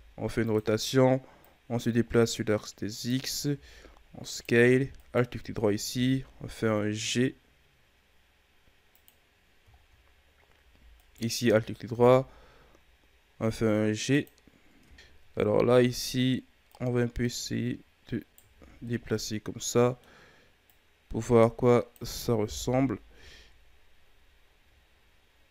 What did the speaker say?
On fait une rotation, on se déplace sur l'axe des X, on scale, Alt clic droit ici, on fait un G. Ici, Alt clic droit, on fait un G. Alors là, ici, on va un peu essayer de déplacer comme ça pour voir à quoi ça ressemble.